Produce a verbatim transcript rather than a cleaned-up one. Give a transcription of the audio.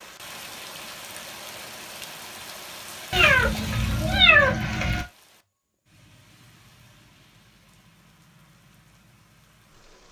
(no speech)